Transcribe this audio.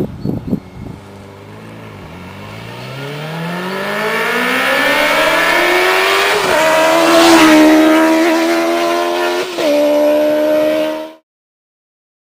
(no speech)